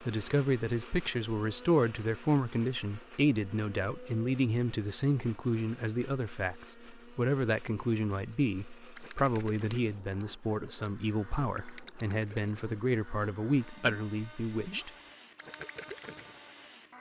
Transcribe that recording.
The discovery that his pictures were restored to their former condition aided, no doubt, in leading him to the same conclusion as the other facts, whatever that conclusion might be, probably that he had been the sport of some evil power, and had been for the greater part of a week utterly bewitched.